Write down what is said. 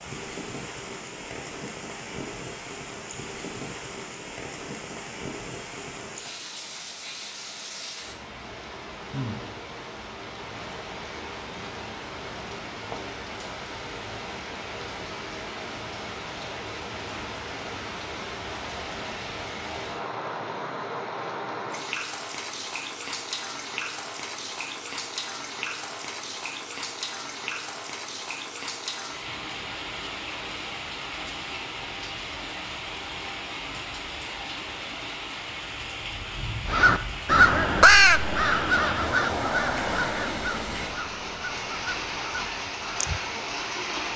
Mm.